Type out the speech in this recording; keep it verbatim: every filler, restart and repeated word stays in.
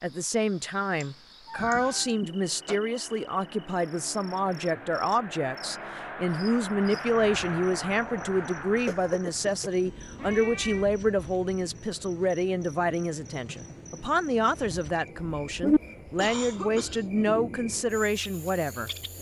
At the same time, Carl seemed mysteriously occupied with some object or objects in whose manipulation he was hampered to a degree by the necessity under which he labored of holding his pistol ready and dividing his attention. Upon the authors of that commotion, Lanyard wasted no consideration whatever.